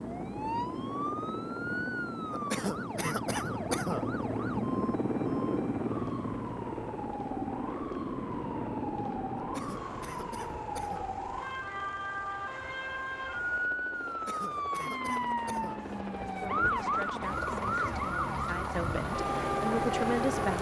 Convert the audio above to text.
Opened, and with a tremendous bow,